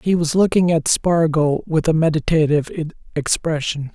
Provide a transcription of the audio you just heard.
He was looking at Spargo with a meditative expression.